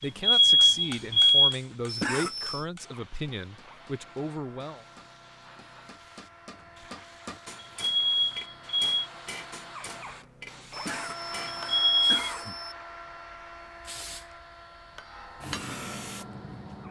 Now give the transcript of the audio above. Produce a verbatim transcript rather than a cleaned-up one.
They cannot succeed in forming those great currents of opinion which overwhelm.